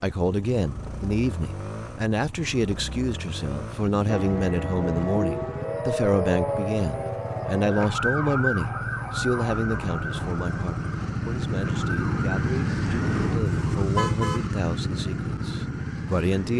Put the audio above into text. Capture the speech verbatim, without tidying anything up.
I called again in the evening, and after she had excused herself for not having men at home in the morning, the faro bank began, and I lost all my money, still having the Countess for my partner. For His Majesty, gathering to for one hundred thousand secrets. Pariente